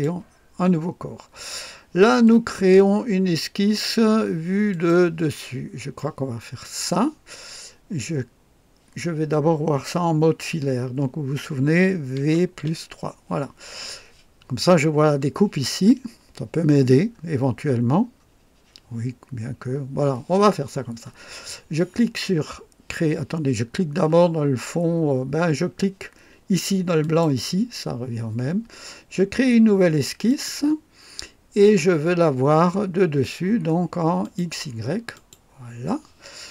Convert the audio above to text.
un nouveau corps. Là, nous créons une esquisse vue de dessus. Je crois qu'on va faire ça. Je vais d'abord voir ça en mode filaire. Donc, vous vous souvenez, V plus 3. Voilà. Comme ça, je vois la découpe ici. Ça peut m'aider, éventuellement. Oui, bien que... Voilà, on va faire ça comme ça. Je clique sur créer. Attendez, je clique d'abord dans le fond. Je clique ici, dans le blanc, ici. Ça revient au même. Je crée une nouvelle esquisse. Et je veux la voir de dessus, donc en XY. Voilà.